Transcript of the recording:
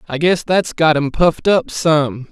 I guess that's got him puffed up some.